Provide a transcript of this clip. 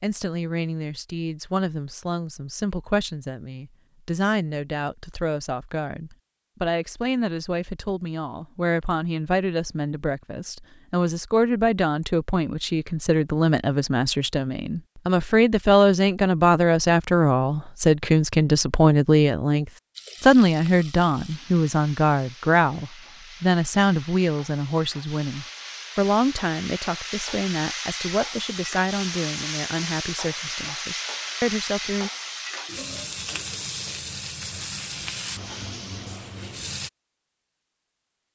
Instantly reining their steeds, one of them slung some simple questions at me, designed, no doubt, to throw us off guard. But I explained that his wife had told me all, whereupon he invited us men to breakfast, and was escorted by Don to a point which he considered the limit of his master's domain. "I'm afraid the fellows ain't going to bother us after all," said Coonskin disappointedly at length. Suddenly I heard Don, who was on guard, growl, then a sound of wheels and a horse's whinny. For a long time they talked this way and that as to what they should decide on doing in their unhappy circumstances. She heard herself doing